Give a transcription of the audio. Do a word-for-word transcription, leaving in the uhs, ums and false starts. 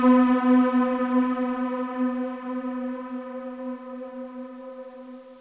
(no speech)